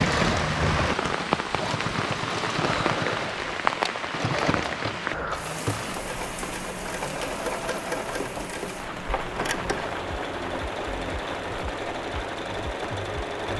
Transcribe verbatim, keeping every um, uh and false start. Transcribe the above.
(no speech)